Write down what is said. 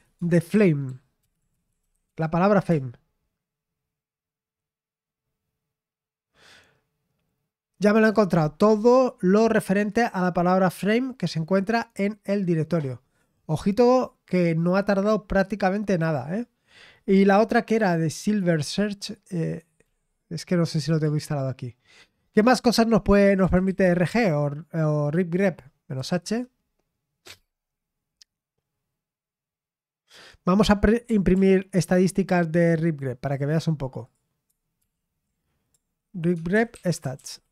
The flame. La palabra fame. Ya me lo he encontrado. Todo lo referente a la palabra frame que se encuentra en el directorio. Ojito que no ha tardado prácticamente nada, ¿eh? Y la otra que era de Silver Search, es que no sé si lo tengo instalado aquí. ¿Qué más cosas nos permite RG o ripgrep? -H. Vamos a imprimir estadísticas de ripgrep para que veas un poco. Ripgrep stats.